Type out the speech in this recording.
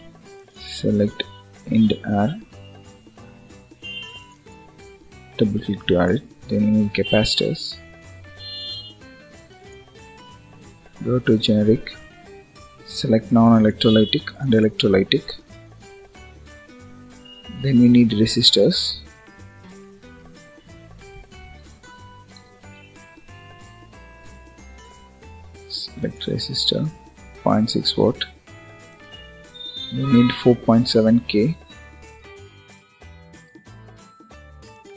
select int R, double click to add it, then move capacitors, go to generic, select non-electrolytic and electrolytic, then we need resistors, select resistor 0.6 volt, we need 4.7K,